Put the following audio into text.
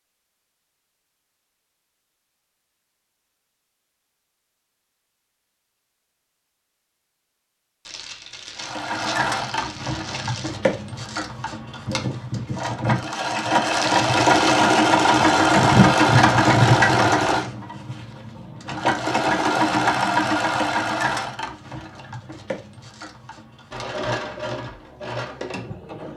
(no speech)